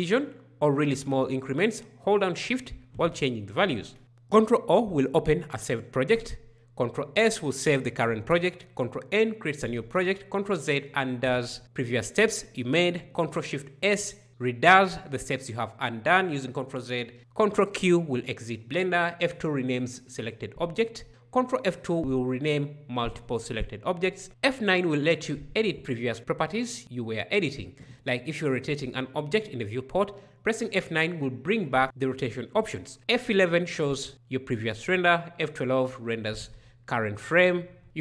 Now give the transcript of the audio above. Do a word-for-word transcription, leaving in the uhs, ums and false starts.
or really small increments, hold down Shift while changing the values. Control O will open a saved project. Control S will save the current project. Control N creates a new project. Control Z undoes previous steps you made. Control Shift S redoes the steps you have undone using Control Z. Control Q will exit Blender. F two renames selected object. Control F two will rename multiple selected objects. F nine will let you edit previous properties you were editing. Like if you're rotating an object in the viewport, pressing F nine will bring back the rotation options. F eleven shows your previous render. F twelve renders current frame.